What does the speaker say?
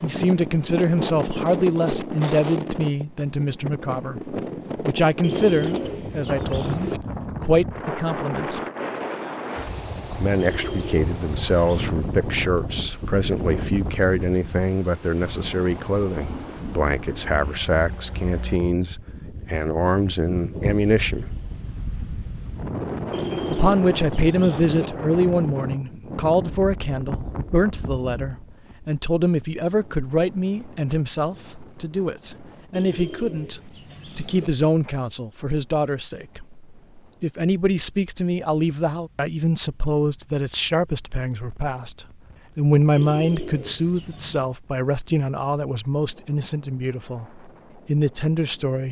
He seemed to consider himself hardly less indebted to me than to Mr. Micawber, which I consider, as I told him, quite a compliment. Men extricated themselves from thick shirts. Presently few carried anything but their necessary clothing: blankets, haversacks, canteens, and arms and ammunition. Upon which I paid him a visit early one morning, called for a candle, burnt the letter, and told him if he ever could write me and himself, to do it, and if he couldn't, to keep his own counsel for his daughter's sake. If anybody speaks to me, I'll leave the house. I even supposed that its sharpest pangs were past, and when my mind could soothe itself by resting on all that was most innocent and beautiful in the tender story